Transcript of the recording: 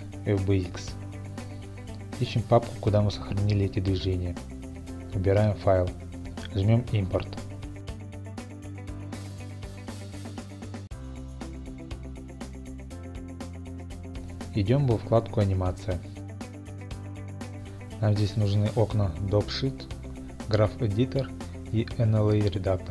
FBX. Ищем папку, куда мы сохранили эти движения. Выбираем файл, жмем импорт. Идем во вкладку анимация. Нам здесь нужны окна DopSheet, Graph Editor и NLA редактор.